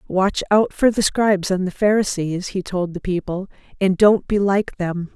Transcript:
"Watch out for the scribes and the Pharisees," he told the people, "and don't be like them.